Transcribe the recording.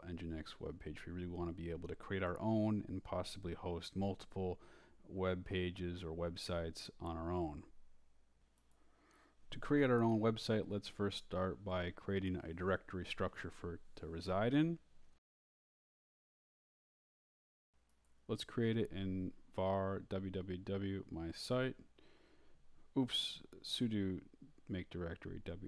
Nginx web page. We really want to be able to create our own and possibly host multiple web pages or websites on our own. To create our own website, let's first start by creating a directory structure for it to reside in. Let's create it in var www my site. Oops, sudo make directory